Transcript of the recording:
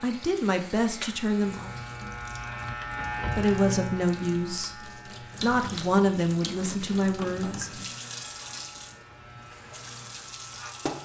I did my best to turn them off, but it was of no use. Not one of them would listen to my words.